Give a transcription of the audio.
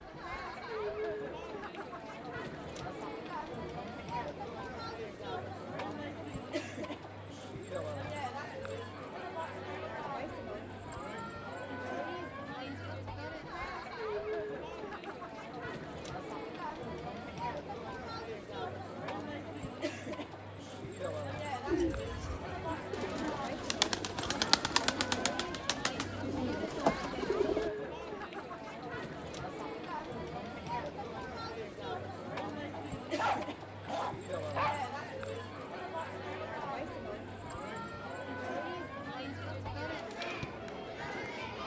(no speech)